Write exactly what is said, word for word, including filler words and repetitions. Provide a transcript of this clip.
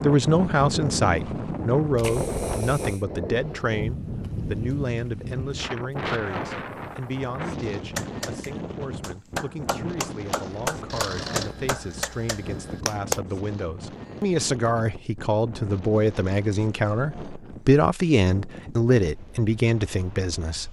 There was no house in sight, no road, nothing but the dead train, the new land of endless shimmering prairies, and beyond the ditch, a single horseman looking curiously at the long cars and the faces strained against the glass of the windows. "Give me a cigar," he called to the boy at the magazine counter, bit off the end and lit it and began to think business.